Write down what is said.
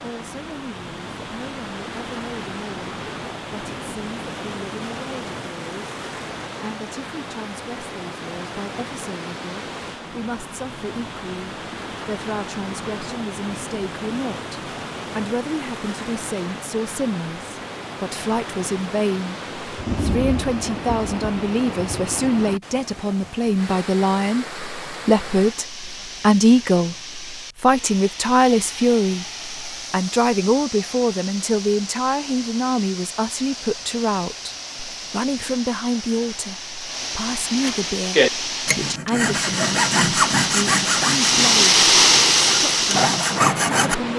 Also, when we leave, no one will ever know the more, but it seems that we live in the world of laws, and that if we transgress those laws by ever so little, we must suffer equally, whether our transgression is a mistake or not, and whether we happen to be saints or sinners. But flight was in vain. 23,000 unbelievers were soon laid dead upon the plain by the lion, leopard, and eagle, fighting with tireless fury, and driving all before them until the entire heathen army was utterly put to rout. Running from behind the altar, past near the bier, Anderson and